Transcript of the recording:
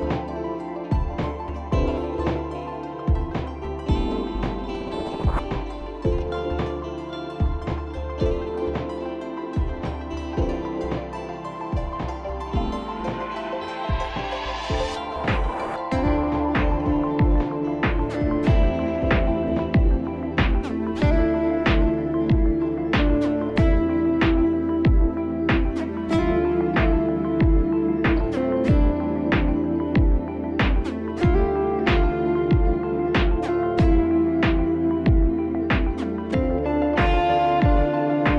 (no speech)